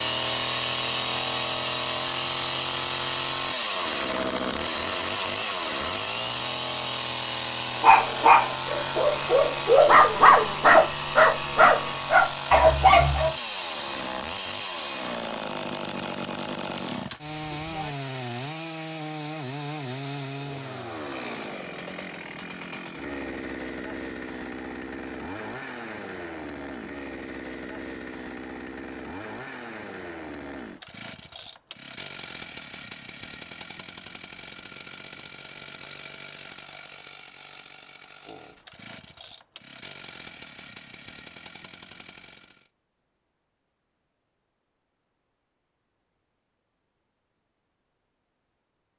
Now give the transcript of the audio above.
(no speech)